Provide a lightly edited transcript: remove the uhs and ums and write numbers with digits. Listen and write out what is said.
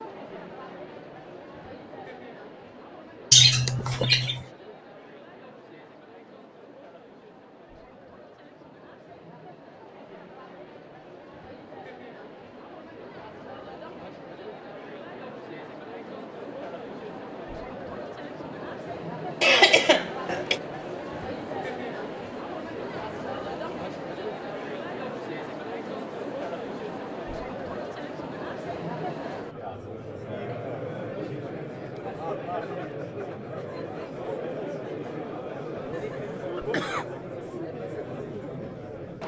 (no speech)